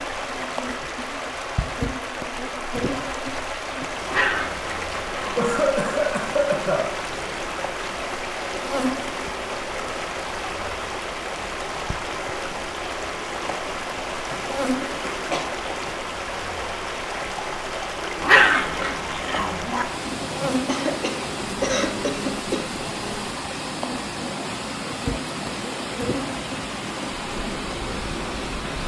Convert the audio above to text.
(no speech)